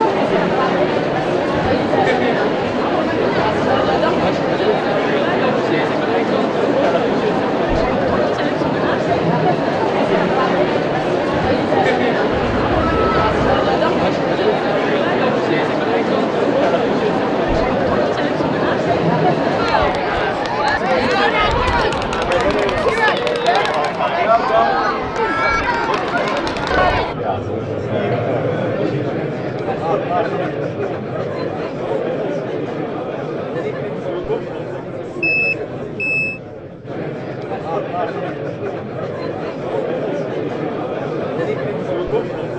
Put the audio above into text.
(no speech)